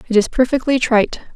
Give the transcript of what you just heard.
It is perfectly trite.